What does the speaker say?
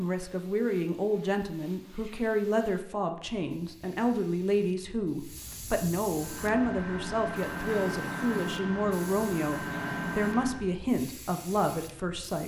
risk of wearying old gentlemen who carry leather fob chains, and elderly ladies who, but no, grandmother herself yet thrills a foolish immortal Romeo. There must be a hint of love at first sight.